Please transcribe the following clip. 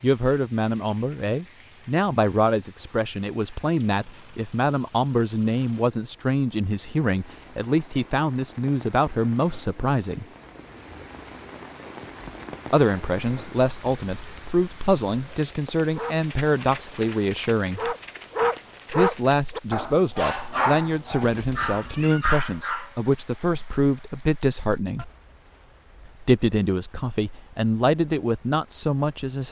You have heard of Madame Ombre, eh?" Now by Roddy's expression it was plain that, if Madame Ombre's name wasn't strange in his hearing, at least he found this news about her most surprising. Other impressions, less ultimate, proved puzzling, disconcerting, and paradoxically reassuring. This last disposed of, Lanyard surrendered himself to new impressions, of which the first proved a bit disheartening. Dipped it into his coffee, and lighted it with not so much as a